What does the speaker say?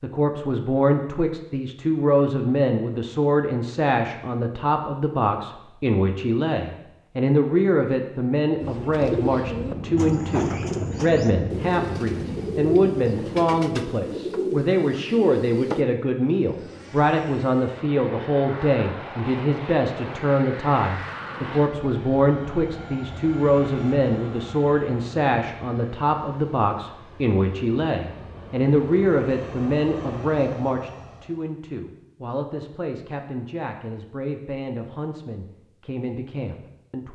The corpse was borne twixt these 2 rows of men, with the sword and sash on the top of the box in which he lay. And in the rear of it the men of rank marched 2 and 2. Redmen, half-breeds, and woodmen thronged the place, where they were sure they would get a good meal. Braddock was on the field the whole day, and did his best to turn the tide. The corpse was borne twixt these 2 rows of men, with the sword and sash on the top of the box in which he lay. And in the rear of it the men of rank marched 2 and 2. While at this place Captain Jack and his brave band of huntsmen came into camp.